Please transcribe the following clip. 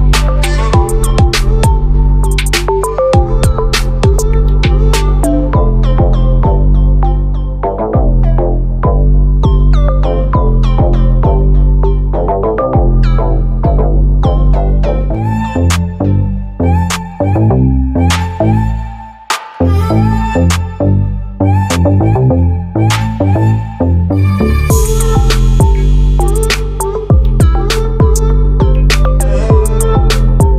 (no speech)